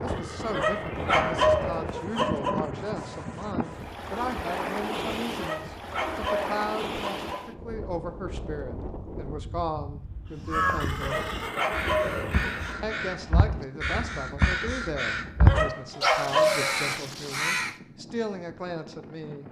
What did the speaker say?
This was so different from Mrs. Todd's usual largesse of mind that I had a moment's uneasiness, but the cloud passed quickly over her spirit and was gone with the appointment. I guess likely the best of them will be there, that was Mrs. Todd with gentle humor, stealing a glance at me.